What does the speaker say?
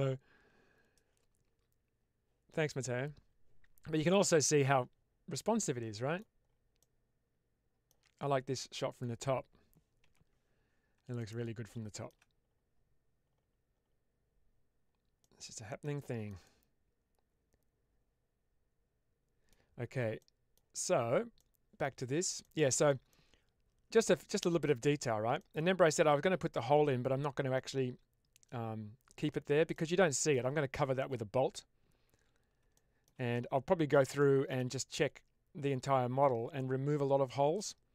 Thanks, Matteo. But you can also see how responsive it is, right? I like this shot from the top. It looks really good from the top. It's just a happening thing. Okay, so back to this. Yeah, so just a little bit of detail, right? And then I said I was going to put the hole in, but I'm not going to actually keep it there because you don't see it. I'm going to cover that with a bolt. And I'll probably go through and just check the entire model and remove a lot of holes